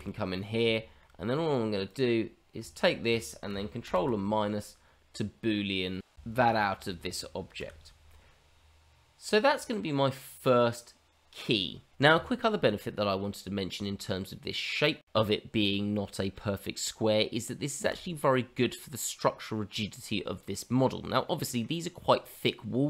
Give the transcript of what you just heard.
can come in here, and then all I'm going to do is take this and then control and minus to boolean that out of this object. So that's going to be my first key. Now, a quick other benefit that I wanted to mention in terms of this shape of it being not a perfect square is that this is actually very good for the structural rigidity of this model. Now, obviously, these are quite thick walls,